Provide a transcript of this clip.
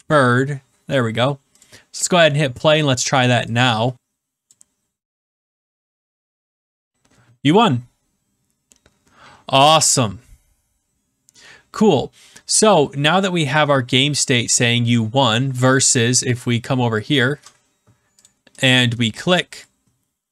bird. There we go. Let's go ahead and hit play and let's try that now. You won. Awesome. Cool. So now that we have our game state saying you won versus if we come over here and we click